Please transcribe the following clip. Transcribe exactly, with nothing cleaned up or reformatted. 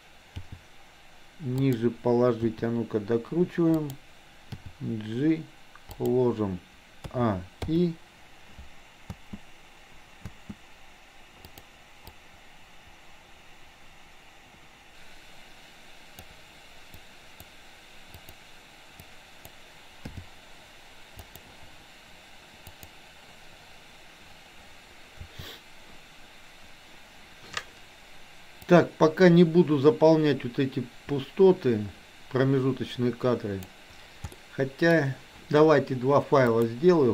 Ниже положить, а ну-ка докручиваем. G, ложим А, И. Так, пока не буду заполнять вот эти пустоты, промежуточные кадры. Хотя, давайте два файла сделаю.